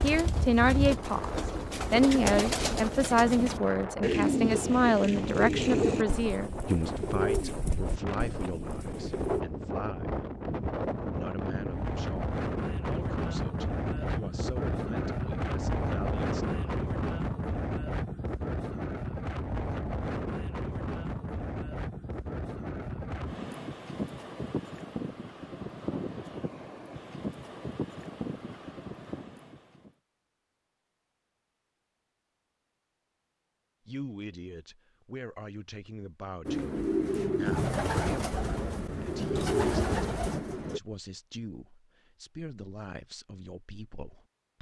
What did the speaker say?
Here, Thénardier paused. Then he added, emphasizing his words and casting a smile in the direction of the brazier. You must fight or fly for your lives, and fly. Not a man of your genre, nor Cosette. You are so lamentably less valiant now. You idiot! Where are you taking the bow to? Now, it was his due. Spare the lives of your people.